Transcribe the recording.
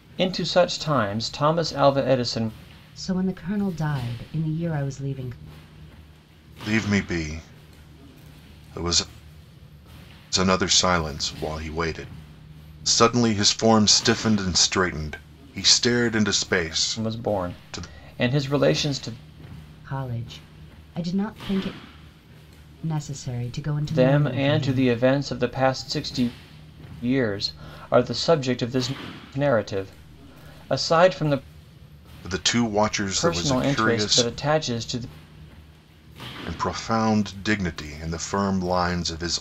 Into such times Thomas Alva Edison. So when the Colonel died, in the year I was leaving... Leave me be. There was another silence while he waited. Suddenly his form stiffened and straightened. He stared into space. Was born. And his relations to... College. I did not think it necessary to go into them and to the events of the past 60 years are the subject of this narrative. Aside from the two watchers, personal there was a curious that attaches to the and profound dignity in the firm lines of his